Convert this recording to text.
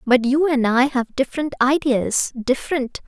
But you and I have different ideas, different